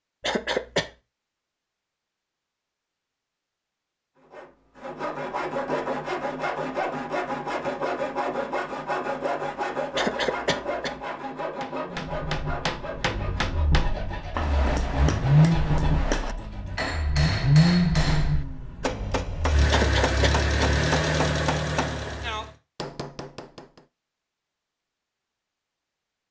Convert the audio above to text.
(no speech)